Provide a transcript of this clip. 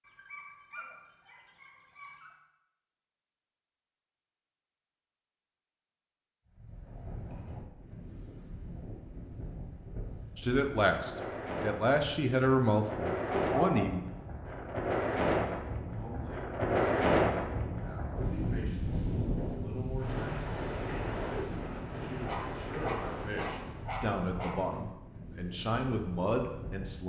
At last she had her mouth full. One evening, down at the bottom and shine with mud and slime.